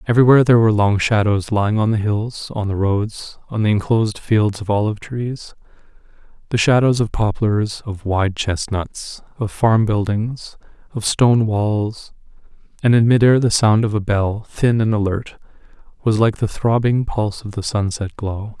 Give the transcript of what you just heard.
Everywhere there were long shadows lying on the hills, on the roads, on the enclosed fields of olive trees. The shadows of poplars, of wide chestnuts, of farm buildings, of stone walls, and in midair the sound of a bell, thin and alert, was like the throbbing pulse of the sunset glow.